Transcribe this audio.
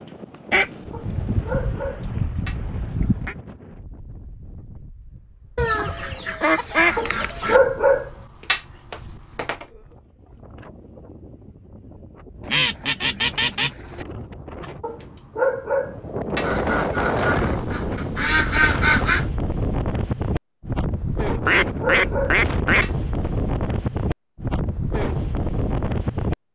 (no speech)